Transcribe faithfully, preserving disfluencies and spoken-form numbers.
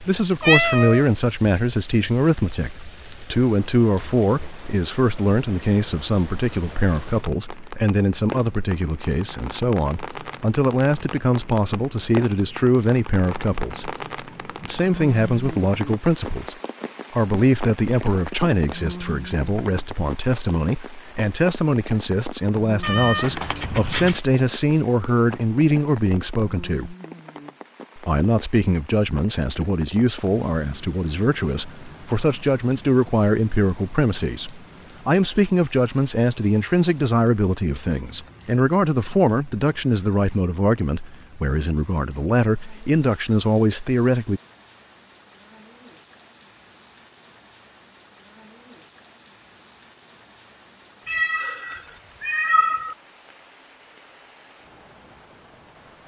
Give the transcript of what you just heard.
This is of course familiar in such matters as teaching arithmetic. Two and two are four is first learnt in the case of some particular pair of couples, and then in some other particular case, and so on, until at last it becomes possible to see that it is true of any pair of couples. The same thing happens with logical principles. Our belief that the Emperor of China exists, for example, rests upon testimony, and testimony consists, in the last analysis, of sense data seen or heard in reading or being spoken to. I am not speaking of judgments as to what is useful or as to what is virtuous, for such judgments do require empirical premises. I am speaking of judgments as to the intrinsic desirability of things. In regard to the former, deduction is the right mode of argument, whereas in regard to the latter, induction is always theoretically